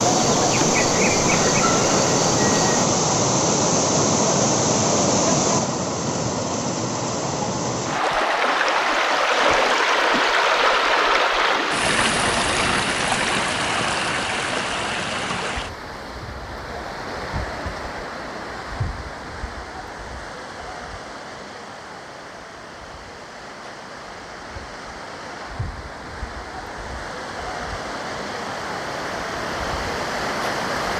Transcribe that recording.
(no speech)